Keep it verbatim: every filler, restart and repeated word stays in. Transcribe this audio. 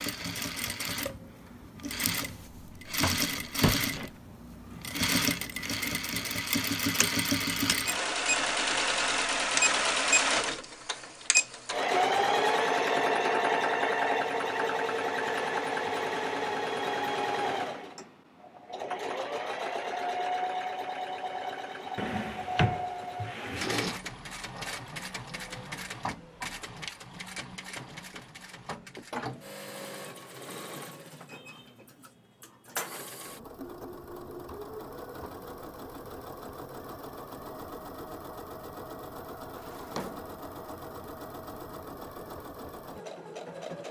(no speech)